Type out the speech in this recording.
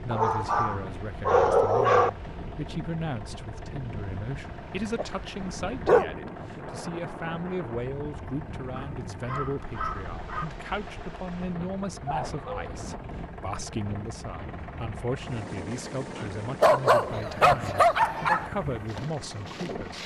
None of his heroes recognized the name, which he pronounced with tender emotion. "It is a touching sight," he added, "to see a family of whales grouped around its venerable patriarch and couched upon an enormous mass of ice, basking in the sun. Unfortunately, these sculptures are much limited by time and are covered with moss and creepers.